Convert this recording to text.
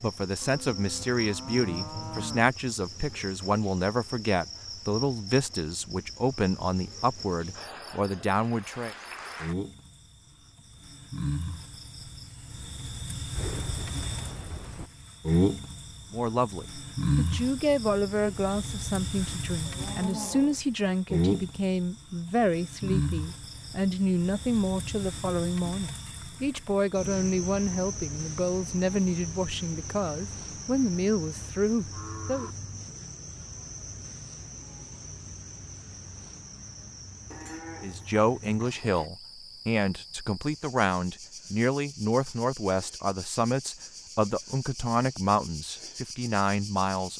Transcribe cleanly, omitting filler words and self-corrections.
but for the sense of mysterious beauty, for snatches of pictures one will never forget, the little vistas which open on the upward or the downward trail. More lovely. The Jew gave Oliver a glass of something to drink, and as soon as he drank it, he became very sleepy and knew nothing more till the following morning. Each boy got only one helping, and the bowls never needed washing because, when the meal was through, is Joe English Hill, and, to complete the round, nearly north-northwest are the summits of the Unkatonic Mountains, 59 miles